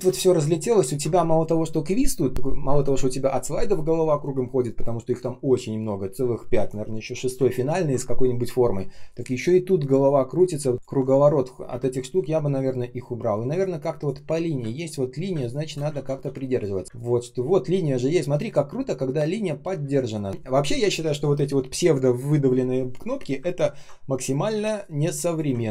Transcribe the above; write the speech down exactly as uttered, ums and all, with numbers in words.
вот все разлетелось, у тебя мало того, что квиз тут, мало того, что у тебя от слайдов голова кругом ходит, потому что их там очень много, целых пять, наверное, еще шестой финальный с какой-нибудь формой, так еще и тут голова крутится, круговорот от этих штук, я бы, наверное, их убрал. И, наверное, как-то вот по линии, есть вот линия, значит, надо как-то придерживаться. Вот, что вот линия же есть, смотри, как круто, когда линия поддержана. Вообще, я считаю, что вот эти вот псевдо выдавленные кнопки, это максимально несовременно.